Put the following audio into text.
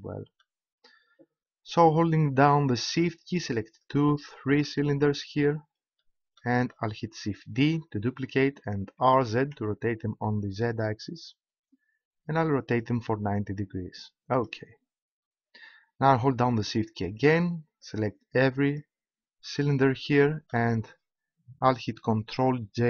well. So holding down the Shift key, select 2, 3 cylinders here, and I'll hit Shift D to duplicate and RZ to rotate them on the Z axis, and I'll rotate them for 90 degrees. Okay. Now I'll hold down the Shift key again, select every cylinder here, and I'll hit Ctrl J